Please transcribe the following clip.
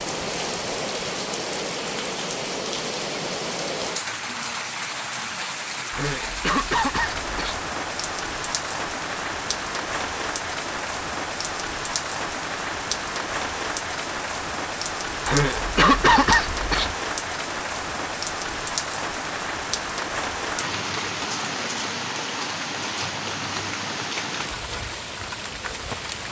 (no speech)